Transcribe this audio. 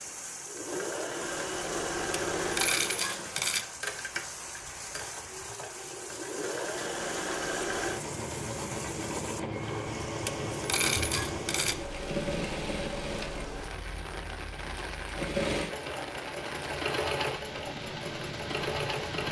(no speech)